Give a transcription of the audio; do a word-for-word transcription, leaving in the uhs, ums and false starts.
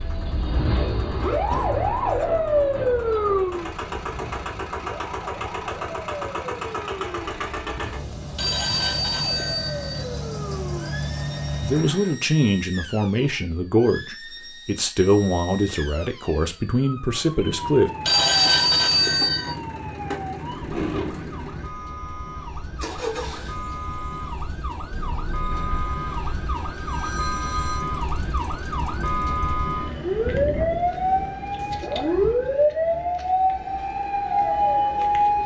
There was little change in the formation of the gorge. It still wound its erratic course between precipitous cliffs.